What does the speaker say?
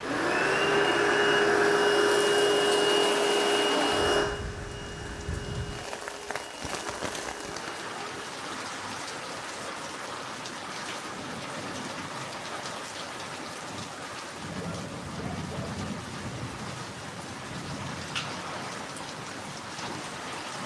(no speech)